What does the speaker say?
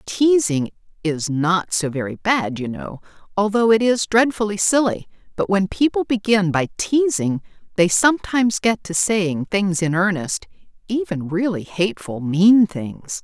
Teasing is not so very bad, you know, although it is dreadfully silly. But when people begin by teasing, they sometimes get to saying things in earnest, even really hateful, mean things.